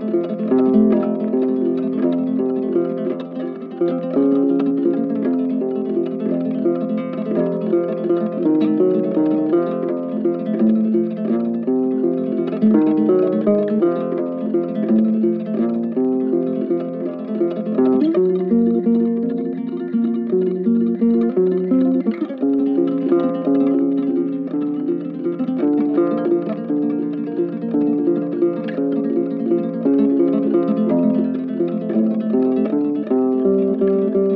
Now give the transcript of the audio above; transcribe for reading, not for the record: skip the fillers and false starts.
(no speech)